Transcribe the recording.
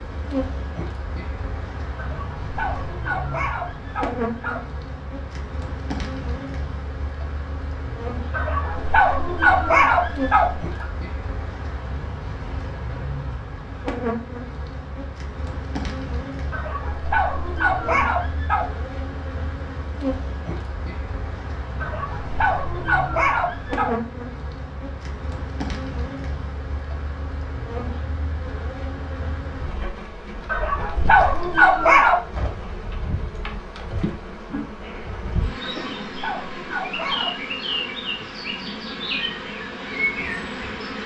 (no speech)